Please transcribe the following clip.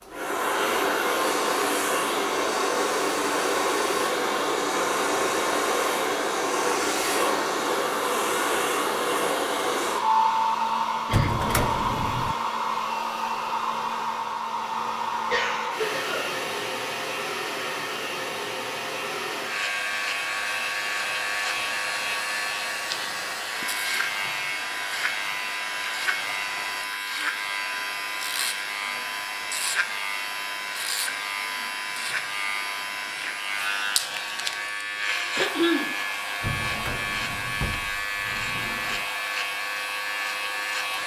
(no speech)